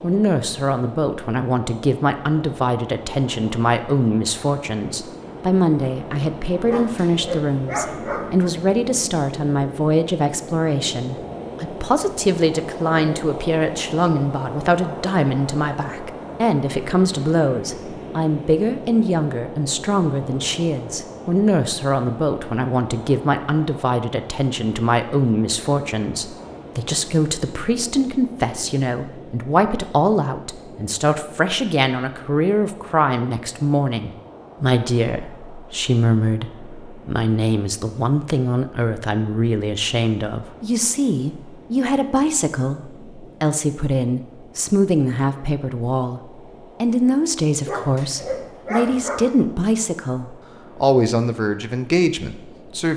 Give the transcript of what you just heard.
or nurse her on the boat when I want to give my undivided attention to my own misfortunes. By Monday, I had papered and furnished the rooms, and was ready to start on my voyage of exploration. I positively decline to appear at Schlangenbad without a diamond to my back. And if it comes to blows, I'm bigger and younger and stronger than she is. Or nurse her on the boat when I want to give my undivided attention to my own misfortunes. They just go to the priest and confess, you know, and wipe it all out, and start fresh again on a career of crime next morning. "My dear," she murmured, "my name is the one thing on earth I'm really ashamed of." "You see, you had a bicycle," Elsie put in, smoothing the half-papered wall. "And in those days, of course, ladies didn't bicycle." "Always on the verge of engagement.